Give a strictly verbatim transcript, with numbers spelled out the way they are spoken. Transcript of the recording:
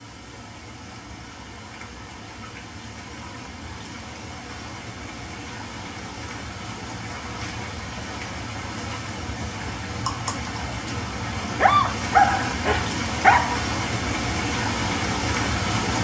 (no speech)